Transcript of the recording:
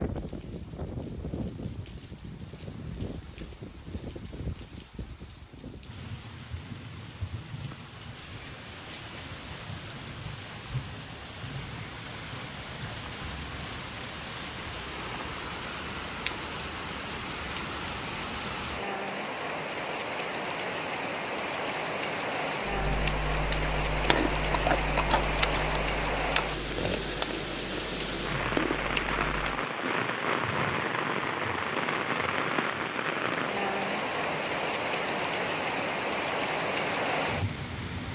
Yeah. Yeah. Yeah.